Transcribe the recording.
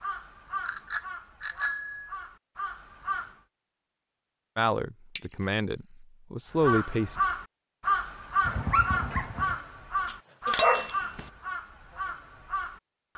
Mallard, the commandant, was slowly pacing.